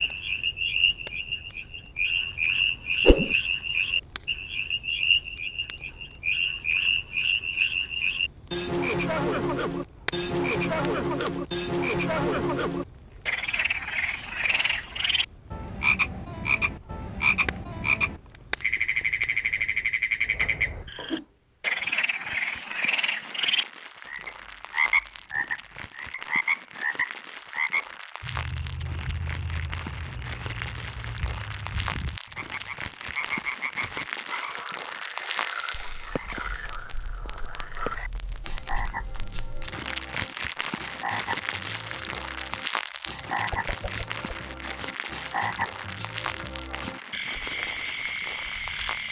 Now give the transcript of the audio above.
(no speech)